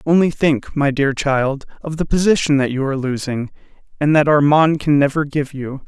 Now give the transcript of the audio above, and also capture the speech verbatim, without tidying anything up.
Only think, my dear child, of the position that you are losing, and that Armand can never give you.